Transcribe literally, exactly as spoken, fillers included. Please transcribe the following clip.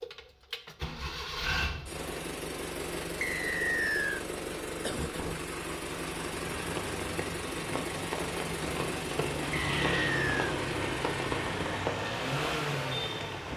(no speech)